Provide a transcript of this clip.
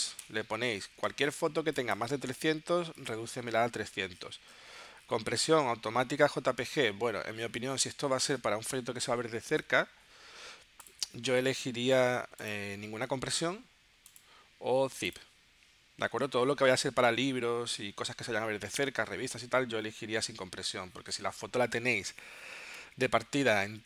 le ponéis cualquier foto que tenga más de 300, redúcemela a 300. Compresión automática JPG. Bueno, en mi opinión, si esto va a ser para un folleto que se va a ver de cerca, yo elegiría ninguna compresión o zip. ¿De acuerdo? Todo lo que vaya a ser para libros y cosas que se vayan a ver de cerca, revistas y tal, yo elegiría sin compresión, porque si la foto la tenéis de partida en